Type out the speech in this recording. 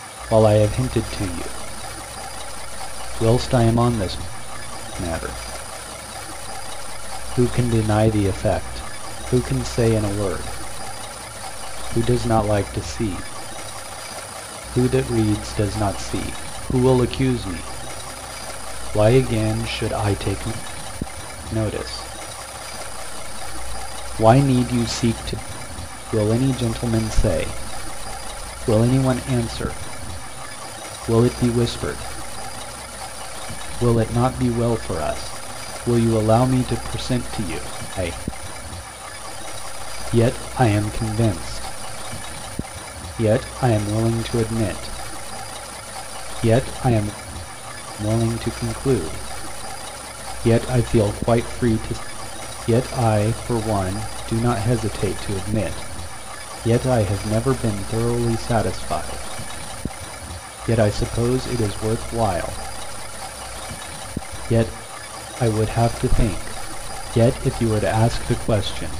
while I have hinted to you, whilst I am on this matter, who can deny the effect? Who can say in a word? Who does not like to see? Who that reads does not see? Who will accuse me? Why again should I take notice? Why need you seek to? Will any gentleman say? Will anyone answer? Will it be whispered? Will it not be well for us? Will you allow me to present to you? Yet I am convinced. Yet I am willing to admit. Yet I am willing to conclude. Yet I feel quite free to. Yet I, for one, do not hesitate to admit. Yet I have never been thoroughly satisfied. Yet I suppose it is worth while. Yet I would have to think. Yet if you were to ask the question,